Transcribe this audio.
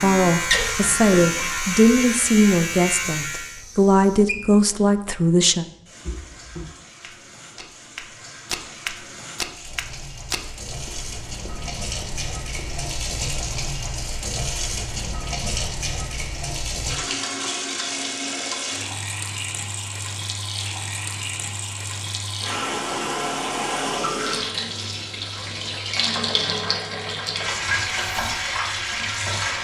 Far off, a sail, dimly seen or guessed at, glided ghost-like through the shadow.